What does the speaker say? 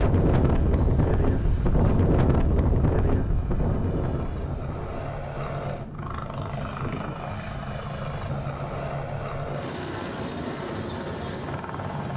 (no speech)